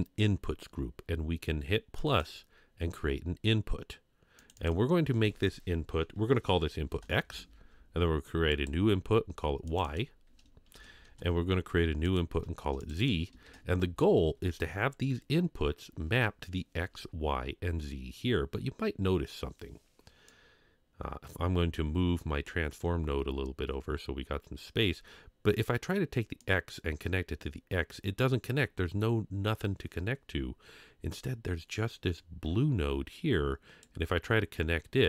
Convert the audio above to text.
inputs group, and we can hit plus and create an input. And we're going to make this input, we're going to call this input X, and then we'll create a new input and call it Y. And we're going to create a new input and call it Z. And the goal is to have these inputs map to the X, Y, and Z here. But you might notice something. I'm going to move my transform node a little bit over so we got some space. But if I try to take the X and connect it to the X, it doesn't connect. There's nothing to connect to. Instead, there's just this blue node here. And if I try to connect it,